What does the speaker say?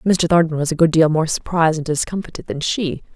Mr. Thornton was a good deal more surprised and discomfited than she.